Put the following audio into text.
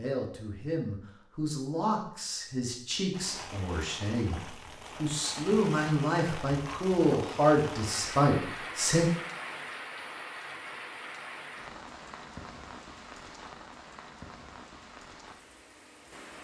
Hail to him whose locks his cheeks o'ershade, who slew my life by cruel hard despite, sent